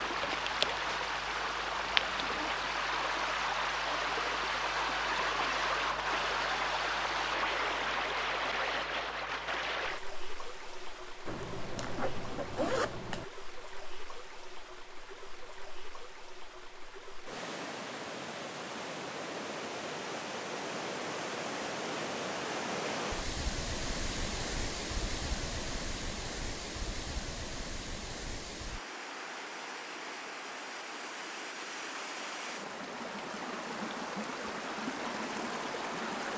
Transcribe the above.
(no speech)